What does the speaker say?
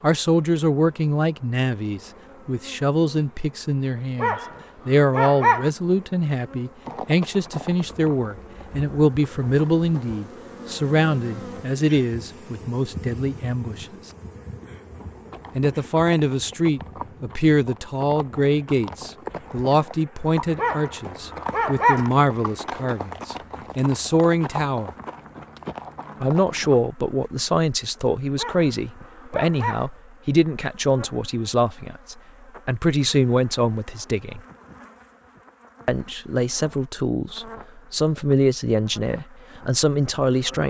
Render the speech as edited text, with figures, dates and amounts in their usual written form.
Our soldiers are working like navvies, with shovels and picks in their hands. They are all resolute and happy, anxious to finish their work, and it will be formidable indeed, surrounded, as it is, with most deadly ambushes. And at the far end of the street appear the tall grey gates, the lofty pointed arches with their marvellous carvings, and the soaring tower. I'm not sure but what the scientist thought he was crazy, but anyhow, he didn't catch on to what he was laughing at, and pretty soon went on with his digging. On the bench lay several tools, some familiar to the engineer, and some entirely strange.